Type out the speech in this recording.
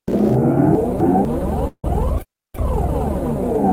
(no speech)